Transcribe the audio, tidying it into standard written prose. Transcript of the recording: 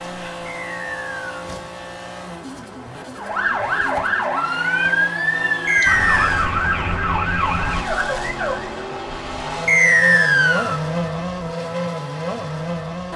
(no speech)